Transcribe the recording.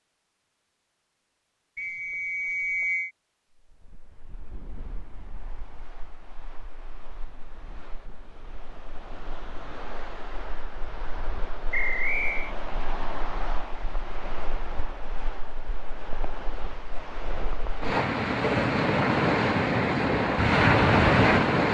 (no speech)